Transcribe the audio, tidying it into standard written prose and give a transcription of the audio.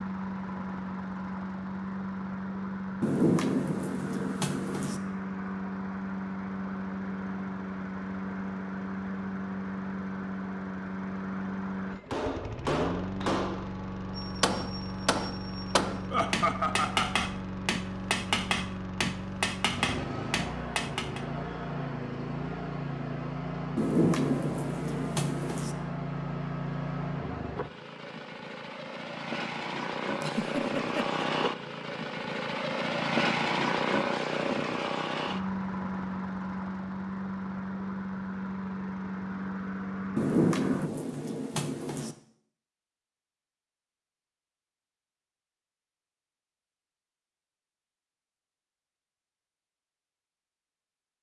(no speech)